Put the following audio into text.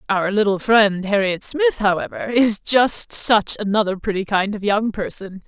Our little friend Harriet Smith, however, is just such another pretty kind of young person.